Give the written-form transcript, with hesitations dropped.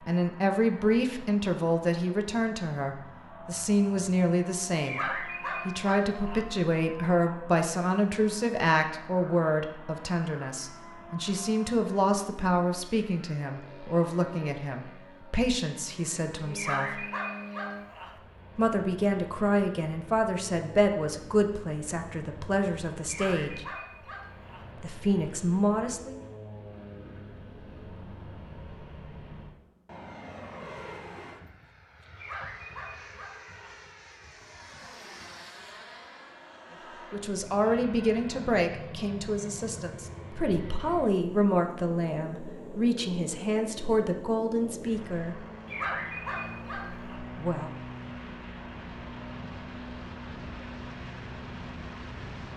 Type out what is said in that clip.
and in every brief interval that he returned to her, the scene was nearly the same. He tried to perpetuate her by some unobtrusive act or word of tenderness, and she seemed to have lost the power of speaking to him or of looking at him. "Patience," he said to himself. Mother began to cry again, and Father said bed was a good place after the pleasures of the stage. The Phoenix modestly which was already beginning to break, came to his assistance. "Pretty Polly," remarked the Lamb, reaching his hands toward the golden speaker. "Well,